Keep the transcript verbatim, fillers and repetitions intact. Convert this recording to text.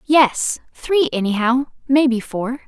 Yes, three anyhow, maybe four.